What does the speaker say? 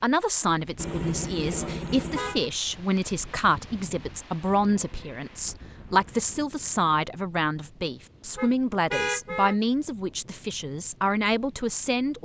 Another sign of its goodness is if the fish, when it is cut, exhibits a bronze appearance, like the silver side of a round of beef. Swimming bladders, by means of which the fishes are enabled to ascend